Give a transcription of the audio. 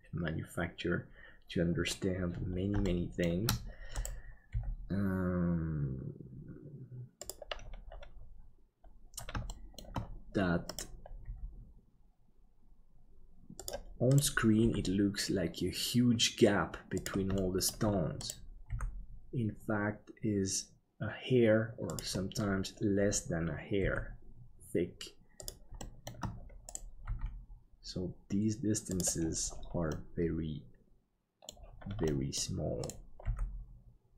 in manufacture to understand many things. That on screen it looks like a huge gap between all the stones. In fact, is a hair, or sometimes less than a hair thick. So these distances are very small.